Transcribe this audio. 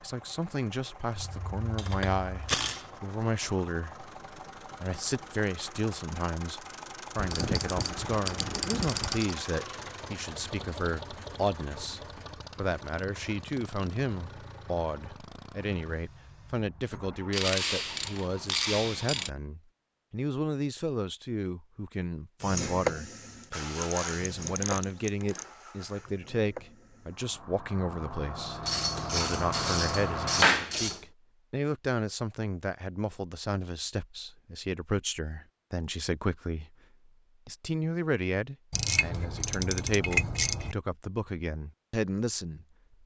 It's like something just past the corner of my eye, over my shoulder, and I sit very still sometimes, trying to take it off its guard. I was not pleased that he should speak of her oddness. For that matter, she too found him odd. At any rate, found it difficult to realize that he was as he always had been. And he was one of these fellows, too, who can find water, tell you where water is, and what amount of getting it is likely to take, by just walking over the place. The girl did not turn her head as he kissed her cheek. And he looked down at something that had muffled the sound of his steps as he had approached her. Then she said quickly, "Is tea nearly ready, Ed?" And as he turned to the table, he took up the book again. "Ed, and listen.